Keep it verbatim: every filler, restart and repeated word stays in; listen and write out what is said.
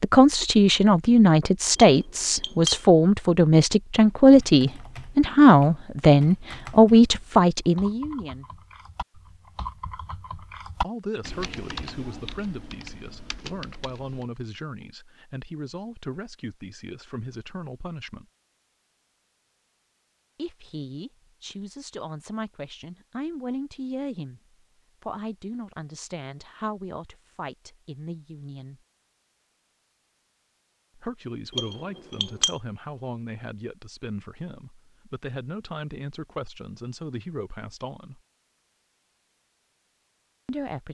The Constitution of the United States was formed for domestic tranquility. And how, then, are we to fight in the Union? All this Hercules, who was the friend of Theseus, learned while on one of his journeys, and he resolved to rescue Theseus from his eternal punishment. If he chooses to answer my question, I am willing to hear him, for I do not understand how we are to fight in the Union. Hercules would have liked them to tell him how long they had yet to spin for him, but they had no time to answer questions, and so the hero passed on.